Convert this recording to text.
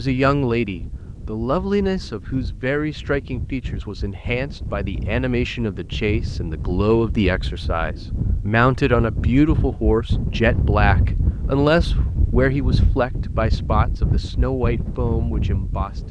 was a young lady, the loveliness of whose very striking features was enhanced by the animation of the chase and the glow of the exercise, mounted on a beautiful horse, jet black, unless where he was flecked by spots of the snow-white foam which embossed